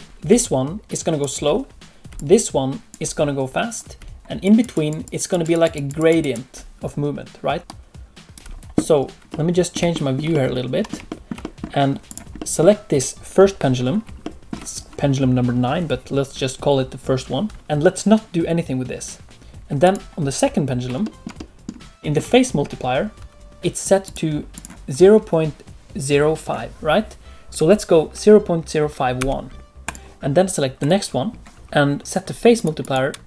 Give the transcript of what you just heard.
This one is going to go slow. This one is going to go fast. And in between, it's going to be like a gradient of movement, right? So let me just change my view here a little bit and select this first pendulum. It's pendulum number 9, but let's just call it the first one. And let's not do anything with this. And then on the second pendulum, in the phase multiplier, it's set to 0.05, right? So let's go 0.051 and then select the next one and set the phase multiplier